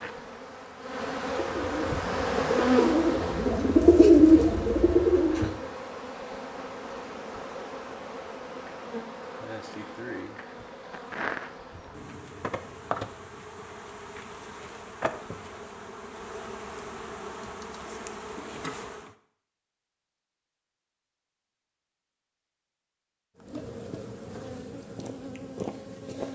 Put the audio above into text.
Nasty 3.